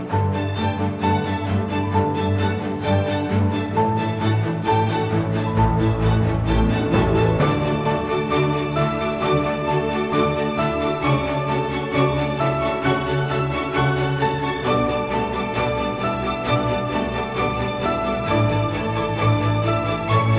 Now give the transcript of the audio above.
(no speech)